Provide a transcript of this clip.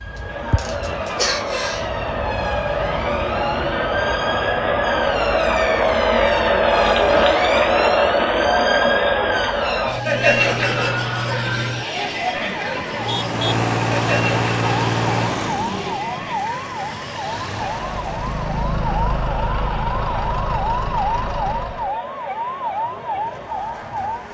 (no speech)